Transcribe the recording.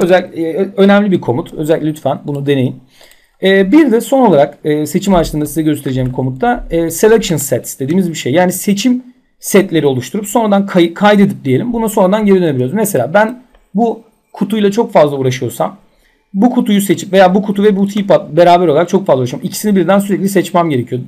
Önemli bir komut. Özellikle lütfen bunu deneyin. Bir de son olarak seçim açtığında size göstereceğim komutta selection sets dediğimiz bir şey. Yani seçim setleri oluşturup sonradan kaydedip diyelim. Buna sonradan geri dönebiliyoruz. Mesela ben bu kutuyla çok fazla uğraşıyorsam bu kutuyu seçip veya bu kutu ve bu tip beraber olarak çok fazla uğraşıyorum. İkisini birden sürekli seçmem gerekiyor.